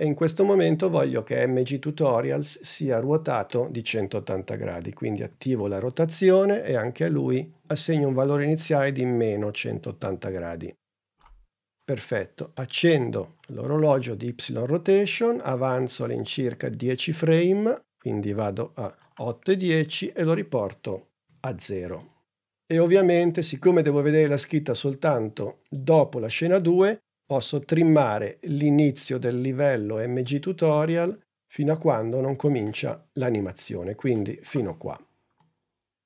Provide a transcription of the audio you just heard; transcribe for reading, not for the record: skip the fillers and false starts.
e in questo momento voglio che MG Tutorials sia ruotato di 180 gradi, quindi attivo la rotazione e anche a lui assegno un valore iniziale di meno 180 gradi. Perfetto, accendo l'orologio di Y rotation, avanzo all'incirca 10 frame, quindi vado a 8 e 10 e lo riporto a 0. E ovviamente, siccome devo vedere la scritta soltanto dopo la scena 2, posso trimmare l'inizio del livello MG Tutorial fino a quando non comincia l'animazione, quindi fino qua.